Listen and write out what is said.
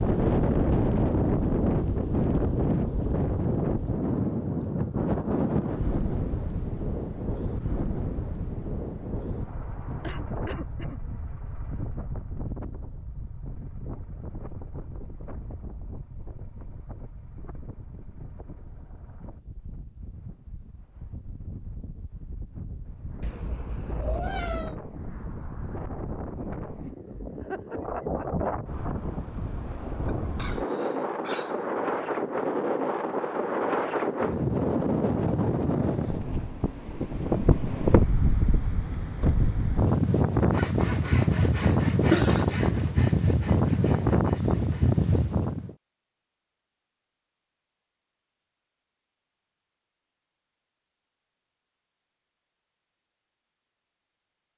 (no speech)